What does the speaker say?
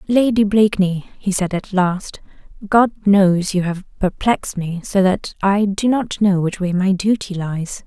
"Lady Blakeney," he said at last, "God knows you have perplexed me so that I do not know which way my duty lies.